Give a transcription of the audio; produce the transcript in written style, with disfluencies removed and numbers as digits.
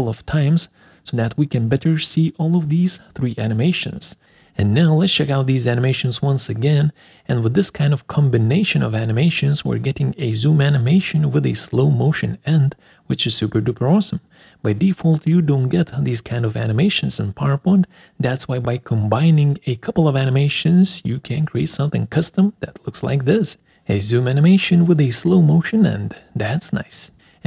of times so that we can better see all of these 3 animations. And now let's check out these animations once again, and with this kind of combination of animations, we're getting a zoom animation with a slow motion end, which is super duper awesome. By default, you don't get these kind of animations in PowerPoint. That's why by combining a couple of animations, you can create something custom that looks like this. A zoom animation with a slow motion end. That's nice.